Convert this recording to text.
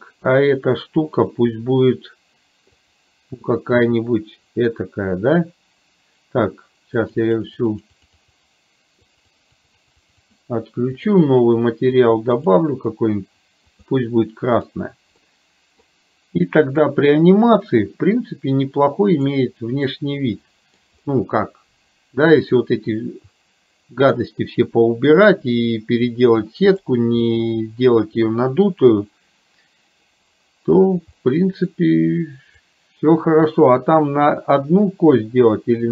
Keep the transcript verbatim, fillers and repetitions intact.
а эта штука пусть будет какая-нибудь этакая, да? Так, сейчас я ее всю отключу, новый материал добавлю какой-нибудь, пусть будет красная. И тогда при анимации, в принципе, неплохой имеет внешний вид. Ну как, да, если вот эти гадости все поубирать и переделать сетку, не делать ее надутую, то, в принципе, все хорошо. А там на одну кость делать или